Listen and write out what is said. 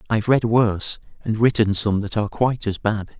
I've read worse, and written some that are quite as bad.